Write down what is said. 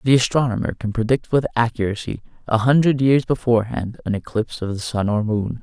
The astronomer can predict with accuracy 100 years beforehand an eclipse of the sun or moon.